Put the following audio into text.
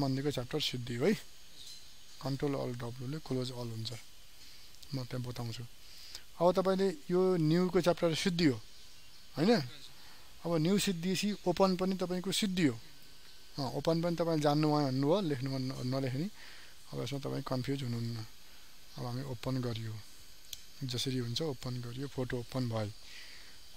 सम्बन्धीको chapter सिद्धियो है control अल W ले close अल हुन्छ म त्यहाँ बताउँछु अब तपाईले यो न्यू को च्याप्टर सिद्धियो हैन अब न्यू सिद्धिएपछि ओपन पनि तपाईको सिद्धियो ओपन पनि तपाईले जान्नु भन्नुभयो लेख्नु नलेख्ने अब यसमा तपाई कन्फ्युज हुनुहुन्न अब हामी ओपन गरियो जसरी हुन्छ ओपन गरियो फोटो ओपन भयो